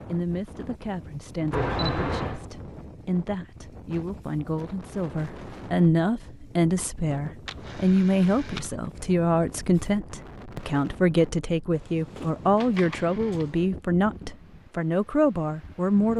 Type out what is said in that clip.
In the midst of the cavern stands a carved chest. In that, you will find gold and silver, enough and to spare, and you may help yourself to your heart's content. Can't forget to take with you, or all your trouble will be for naught, for no crowbar or mortal